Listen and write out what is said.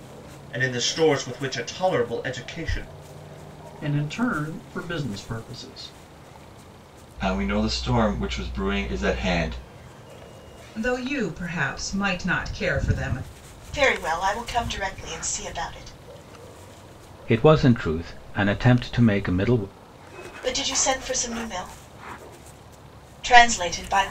and in the stores with which a tolerable education. And in turn, for business purposes. And we know the storm which was brewing is at hand. Though you, perhaps, might not care for them. Very well, I will come directly and see about it. It was, in truth, an attempt to make a middle... But did you send for some new mill? Translated by